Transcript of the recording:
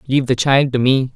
Leave the child to me.